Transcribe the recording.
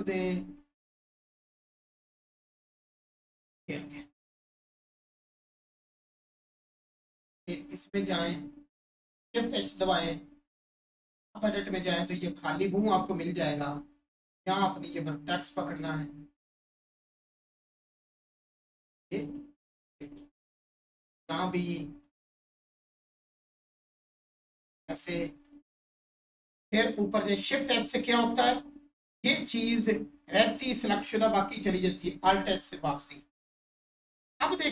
de इसमें जाएं, shift H दबाएं, आप एडिट में जाएं तो ये खाली व्यू आपको मिल जाएगा। यहाँ आपने ये टेक्स्ट पकड़ना है, यहाँ भी ऐसे, फिर ऊपर से शिफ्ट H से क्या होता है, ये चीज रहती सिलेक्ट शुदा बाकी चली जाती है, अल्ट H से वापसी। अब